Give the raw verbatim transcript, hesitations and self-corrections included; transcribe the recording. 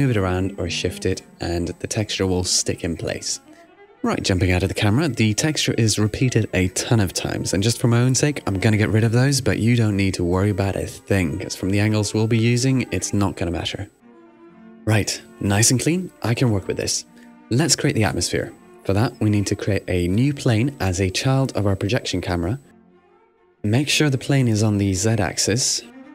Move it around or shift it and the texture will stick in place. Right, jumping out of the camera, the texture is repeated a ton of times, and just for my own sake, I'm going to get rid of those, but you don't need to worry about a thing, because from the angles we'll be using, it's not going to matter. Right, nice and clean, I can work with this. Let's create the atmosphere. For that, we need to create a new plane as a child of our projection camera. Make sure the plane is on the Z-axis.